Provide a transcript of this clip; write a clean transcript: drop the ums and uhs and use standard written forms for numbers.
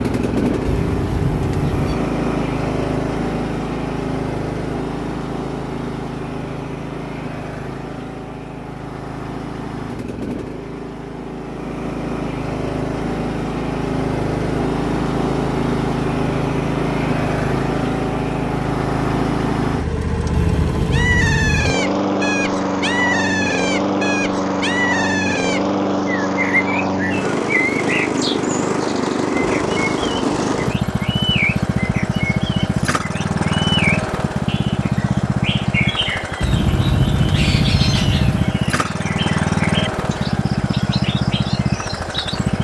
(no speech)